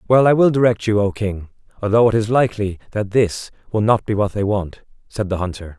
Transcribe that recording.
"Well, I will direct you, O king, although it is likely that this will not be what they want," said the hunter.